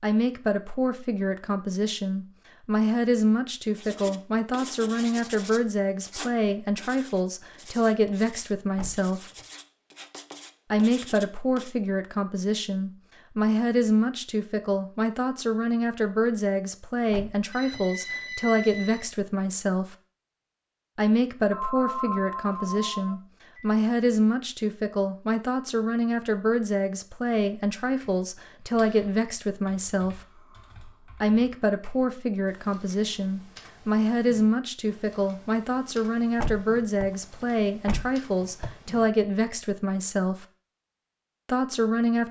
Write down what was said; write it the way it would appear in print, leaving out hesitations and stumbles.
I make but a poor figure at composition. My head is much too fickle. My thoughts are running after birds' eggs, play, and trifles, till I get vexed with myself. I make but a poor figure at composition. My head is much too fickle. My thoughts are running after birds' eggs, play, and trifles, till I get vexed with myself. I make but a poor figure at composition. My head is much too fickle. My thoughts are running after birds' eggs, play, and trifles, till I get vexed with myself. I make but a poor figure at composition. My head is much too fickle. My thoughts are running after birds' eggs, play, and trifles, till I get vexed with myself. Thoughts are running after